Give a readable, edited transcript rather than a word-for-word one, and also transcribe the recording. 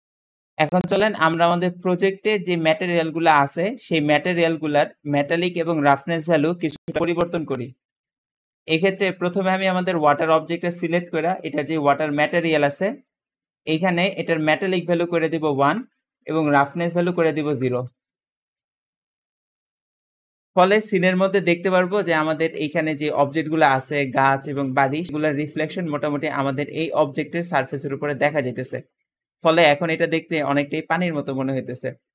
এখন চলেন আমরা আমাদের প্রজেক্টের যে ম্যাটেরিয়াল গুলা আছে সেই ম্যাটেরিয়াল গুলার মেটালিক এবং রাফনেস ভ্যালু কিছুটা পরিবর্তন করি। এক্ষেত্রে প্রথমে আমি আমাদের ওয়াটার অবজেক্টটা সিলেক্ট করে এটা যে ওয়াটার ম্যাটেরিয়াল আছে এইখানে এটার মেটালিক ভ্যালু করে দিব 1 এবং রাফনেস ভ্যালু করে দিব 0। ফলে সিনের মধ্যে দেখতে পারবো যে আমাদের এইখানে যে অবজেক্টগুলো আছে গাছ এবং বাড়ি সেগুলোর রিফ্লেকশন মোটামুটি আমাদের এই অবজেক্টের সারফেসের উপরে দেখা যাইতেছে। ফলে এখন এটা দেখতে অনেকটাই পানির মতো মনে হইতেছে।